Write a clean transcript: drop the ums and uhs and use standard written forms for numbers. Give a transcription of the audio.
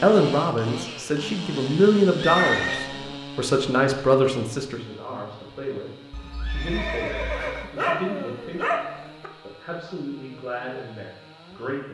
Ellen Robbins said she'd give $1 million for such nice brothers and sisters as ours to play with. She didn't play with. She didn't look patient, but absolutely glad and merry. Great.